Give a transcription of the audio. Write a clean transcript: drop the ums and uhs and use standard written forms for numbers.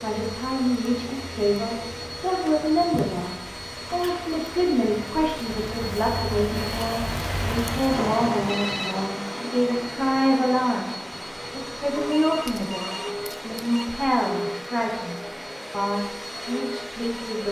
By the time we reached the stable, several of the men were there. They asked him a good many questions of his luck waiting for him, and he told them all their names well. He gave a cry of alarm. But presently opened the door, looking pale and frightened, while each piece of